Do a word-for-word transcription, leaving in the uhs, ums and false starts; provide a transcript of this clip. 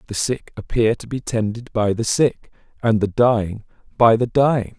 The sick appear to be tended by the sick, and the dying by the dying.